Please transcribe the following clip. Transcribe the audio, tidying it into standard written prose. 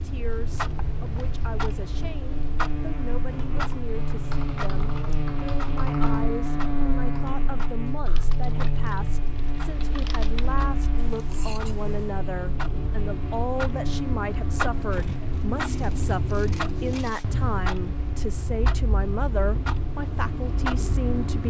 tears, of which I was ashamed, though nobody was near to see them, filled my eyes when I thought of the months that had passed since we had last looked on one another, and of all that she might have suffered, must have suffered, in that time. To say to my mother, my faculties seemed to